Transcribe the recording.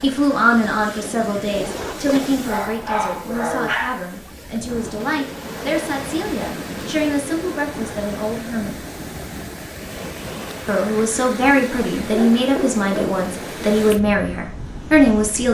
He flew on and on for several days, till he came to a great desert, where he saw a cavern, and to his delight, there sat Celia, sharing the simple breakfast of an old hermit, who was so very pretty that he made up his mind at once that he would marry her. Her name was Celia.